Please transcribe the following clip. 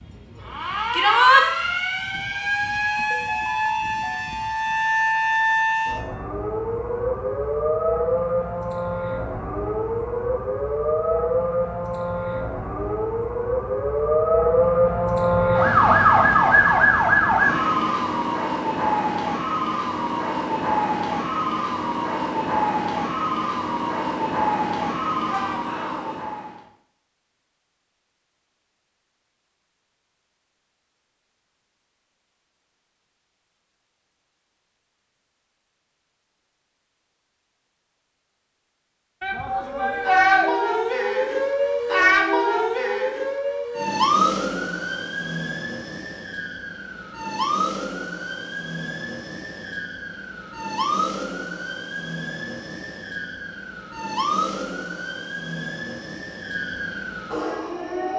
Get up!